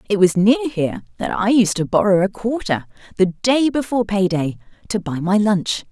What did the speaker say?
It was near here that I used to borrow a quarter the day before payday to buy my lunch.